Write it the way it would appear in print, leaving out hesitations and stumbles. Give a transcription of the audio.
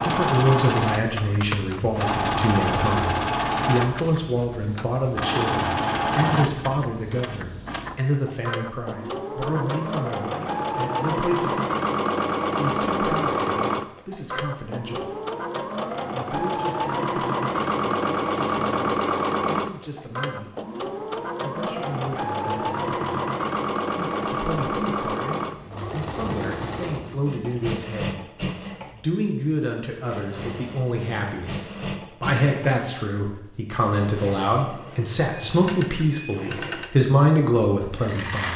Different worlds of imagination revolved in the two antennas. The uncle's Waldron thought of the children, and his father, the governor, and of the family pride. Borrow money from my wife? At your places? He was too proud to tell me. This is confidential. The boys just thought he could it wasn't just the money. He brushed it away from the bed. He heard you plenty food, Clarion. And somewhere a saying floated into his head. Doing good unto others is the only happiness. By heck, that's true, he commented aloud, and sat smoking peacefully, his mind aglow with pleasant thoughts.